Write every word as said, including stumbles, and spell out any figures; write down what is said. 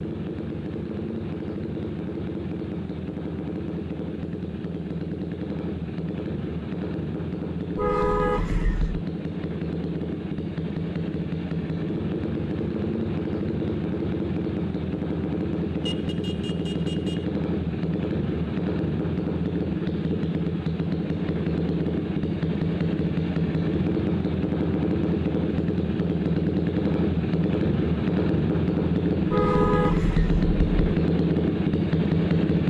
(no speech)